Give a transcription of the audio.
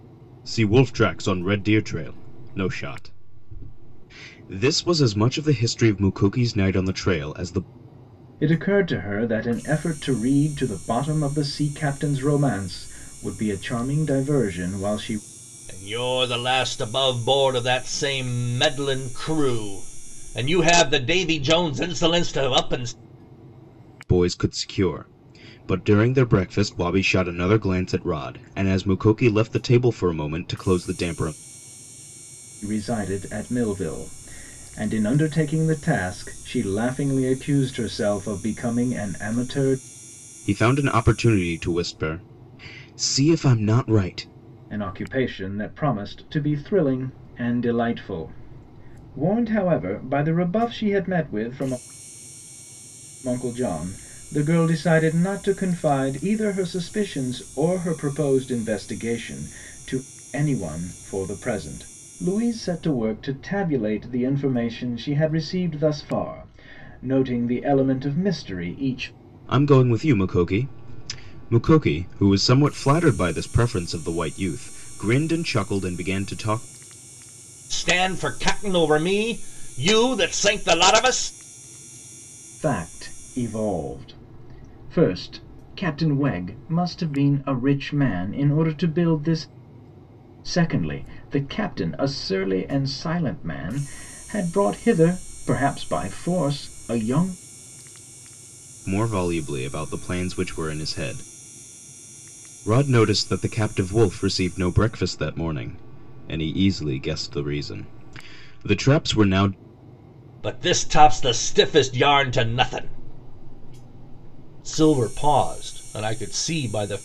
See wolf tracks on Red Deer Trail. No shot. This was as much of the history of Mukoki's night on the trail as the... It occurred to her that an effort to read to the bottom of the sea captain's romance would be a charming diversion while she... And you're the last above board of that same meddling crew. And you have the Davy Jones insolence to up and... Boys could secure. But during their breakfast, Wabi shot another glance at Rod, and as Mukoki left the table for a moment to close the damper... He resided at Millville, and in undertaking the task, she laughingly accused herself of becoming an amateur... He found an opportunity to whisper, "See if I'm not right." An occupation that promised to be thrilling and delightful. Warned, however, by the rebuff she had met with from Uncle John, the girl decided not to confide either her suspicions or her proposed investigation to anyone for the present. Louise set to work to tabulate the information she had received thus far, noting the element of mystery each... I'm going with you, Mukoki. Mukoki, who was somewhat flattered by this preference of the white youth, grinned and chuckled and began to talk... Stand for captain over me? You that sank the lot of us? Fact evolved. First, Captain Wegg must have been a rich man in order to build this. Secondly, the captain, a surly and silent man, had brought hither, perhaps by force, a young... More volubly about the plans which were in his head. Rod noticed that the captive wolf received no breakfast that morning, and he easily guessed the reason. The traps were now... But this tops the stiffest yarn to nothing. Silver paused, and I could see by the